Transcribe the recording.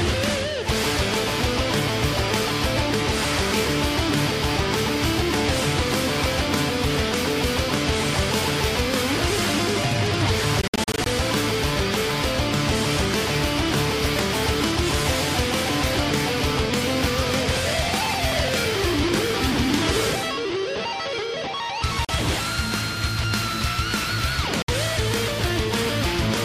(no speech)